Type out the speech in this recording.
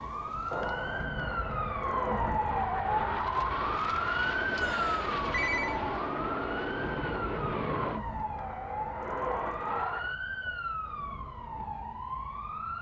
(no speech)